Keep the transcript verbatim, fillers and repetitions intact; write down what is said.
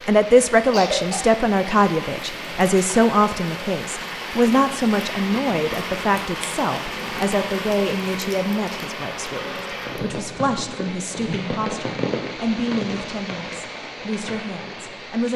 And at this recollection, Stepan Arkadyevitch, as is so often the case, was not so much annoyed at the fact itself as at the way in which he had met his wife's words, which was flushed from his stooping posture, and beaming with tenderness, loosed her hands, and was